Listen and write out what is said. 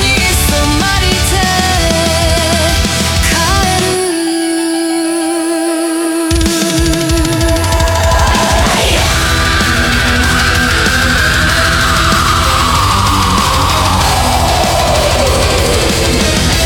(no speech)